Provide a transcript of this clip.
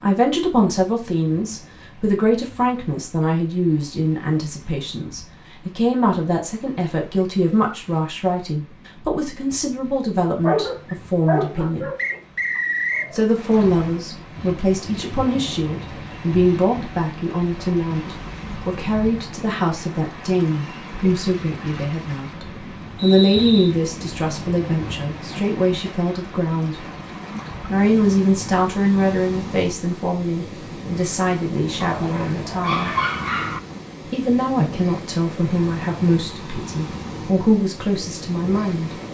I ventured upon several themes with a greater frankness than I had used in Anticipations. It came out of that second effort guilty of much rash writing, but with a considerable development of form and opinion. So the 4 lovers were placed each upon his shield, and being brought back in honour to mount, were carried to the house of that dame whom so greatly they had loved. When the lady knew this distrustful adventure, straightway she fell to the ground. Marian was even stouter and redder in the face than formerly, and decidedly shabbier in attire. Even now I cannot tell from whom I have most pity, or who was closest to my mind.